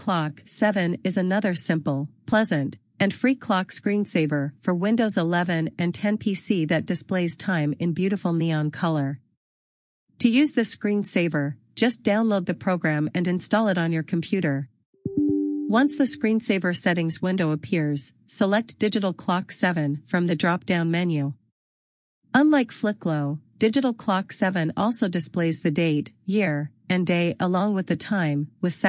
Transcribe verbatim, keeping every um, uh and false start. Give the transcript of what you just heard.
Clock seven is another simple, pleasant, and free clock screensaver for Windows eleven and ten P C that displays time in beautiful neon color. To use the screensaver, just download the program and install it on your computer. Once the screensaver settings window appears, select Digital Clock seven from the drop-down menu. Unlike Flicklo, Digital Clock seven also displays the date, year, and day along with the time, with